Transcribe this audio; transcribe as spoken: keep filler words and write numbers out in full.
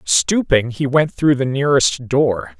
Stooping, he went through the nearest door.